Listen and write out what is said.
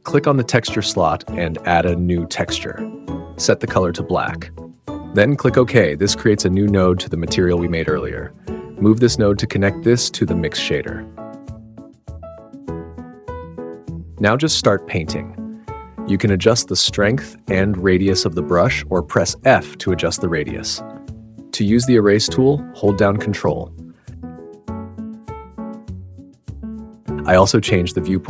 Click on the texture slot and add a new texture. Set the color to black. Then click OK. This creates a new node to the material we made earlier. Move this node to connect this to the mix shader. Now just start painting. You can adjust the strength and radius of the brush or press F to adjust the radius. To use the erase tool, hold down Ctrl. I also changed the viewport.